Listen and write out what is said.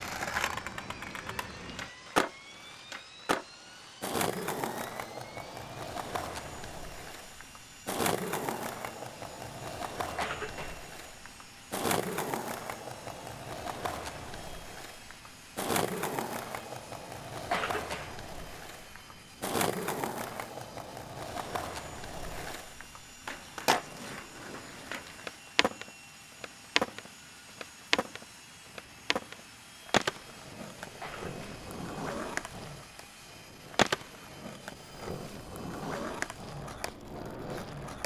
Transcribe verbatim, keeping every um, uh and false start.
(no speech)